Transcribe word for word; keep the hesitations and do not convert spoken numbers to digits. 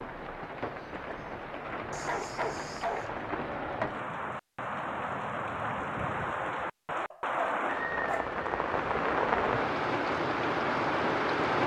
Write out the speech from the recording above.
(no speech)